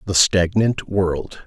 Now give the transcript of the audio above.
The Stagnant World.